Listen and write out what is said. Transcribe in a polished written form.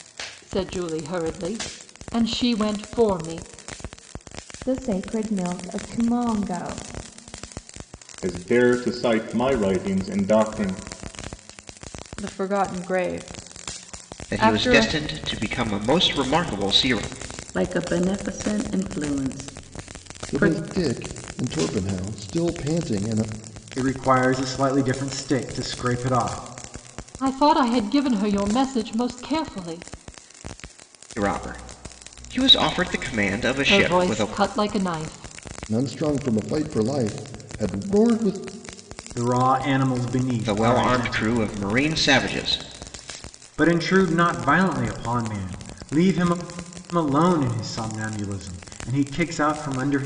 said Julie hurriedly, and she went for me. The sacred milk of Kumongo. Has dared to cite my writings and doctrine. The forgotten grave. That he was destined to become a most remarkable seer. Like a beneficent influence. With Dick and Torpenhow still panting in a... It requires a slightly different stick to scrape it off. I thought I had given her your message most carefully. Robber. He was offered the command of a ship with a... Her voice cut like a knife. And unstrung from a fight for life, had roared with... the raw animals beneath. The well-armed crew of marine savages. But intrude not violently upon man. Leave him alone in his somnambulism, and he kicks out from under